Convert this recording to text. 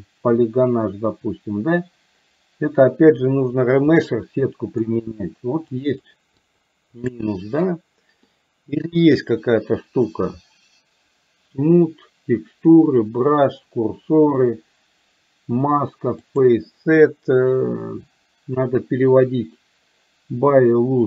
полигонаж, допустим, да? Это опять же нужно ремешер сетку применять. Вот есть минус, да? Или есть какая-то штука. Смут, текстуры, браш, курсоры, маска, фейсет. Надо переводить by